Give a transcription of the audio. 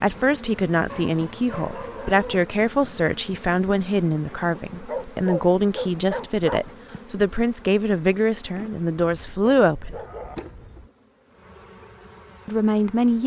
At first he could not see any keyhole, but after a careful search he found one hidden in the carving, and the golden key just fitted it, so the prince gave it a vigorous turn and the doors flew open. It remained many